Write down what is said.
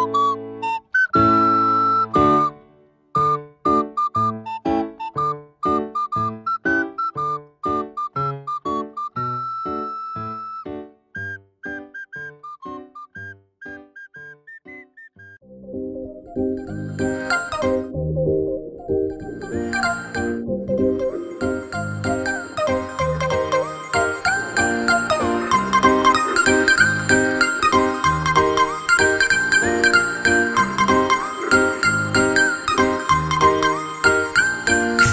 (no speech)